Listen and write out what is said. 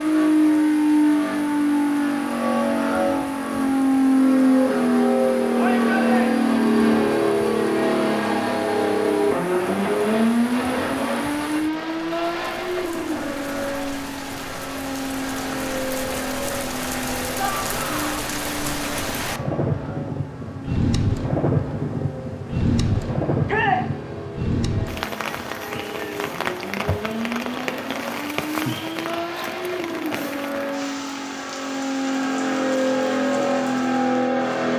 (no speech)